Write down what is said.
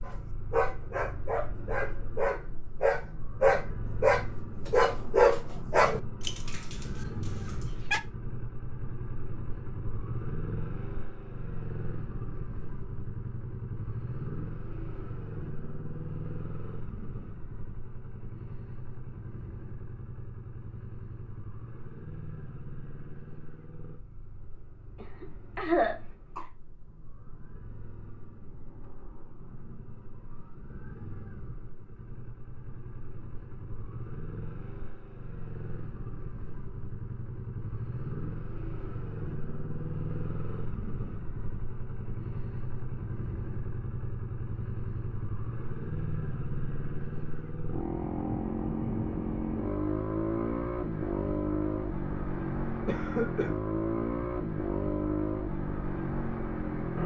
(no speech)